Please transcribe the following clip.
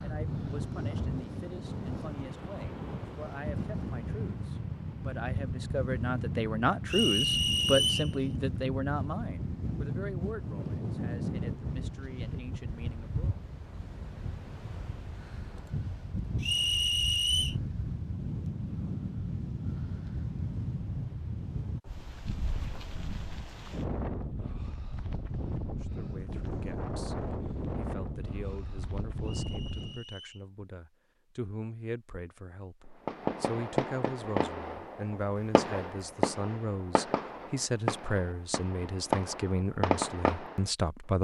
and I was punished in the fittest and funniest way, for I have kept my truths. But I have discovered not that they were not truths, but simply that they were not mine. For the very word romance has in it the mystery and ancient meaning of Rome. Their way through the gaps. He felt that he owed his wonderful escape to the protection of Buddha, to whom he had prayed for help. So he took out his rosary, and bowing his head as the sun rose, he said his prayers and made his thanksgiving earnestly, and stopped by the